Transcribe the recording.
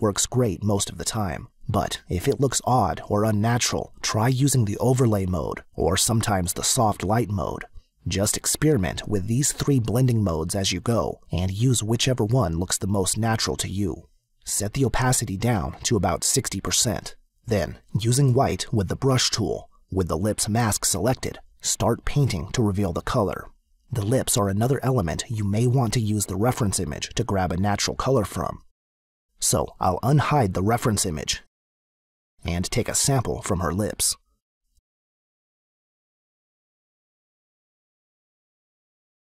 works great most of the time. But if it looks odd or unnatural, try using the overlay mode, or sometimes the soft light mode. Just experiment with these 3 blending modes as you go, and use whichever one looks the most natural to you. Set the opacity down to about 60%. Then, using white with the brush tool, with the lips mask selected, start painting to reveal the color. The lips are another element you may want to use the reference image to grab a natural color from. So I'll unhide the reference image and take a sample from her lips.